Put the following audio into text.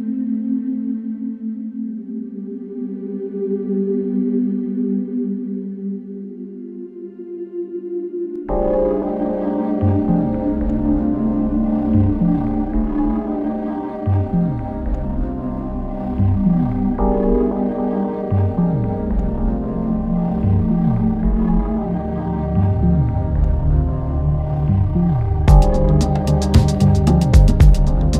(no speech)